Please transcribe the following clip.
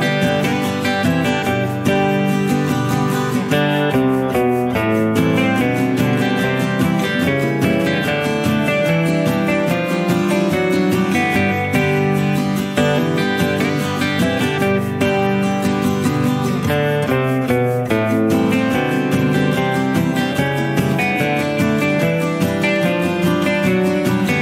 (no speech)